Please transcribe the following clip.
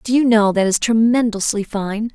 Do you know that is tremendously fine?